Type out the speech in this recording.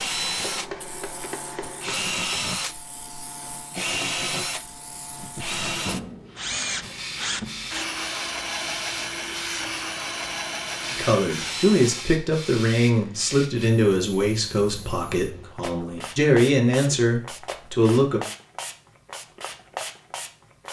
Colored. Julius picked up the ring, slipped it into his waistcoat pocket calmly. Jerry, in answer to a look of